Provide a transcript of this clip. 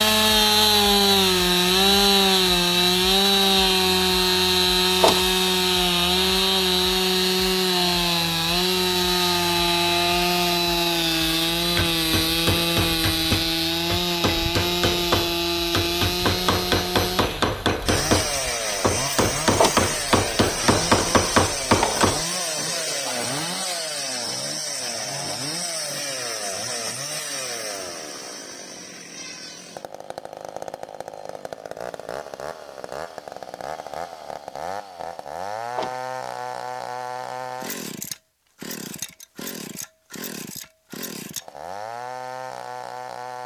(no speech)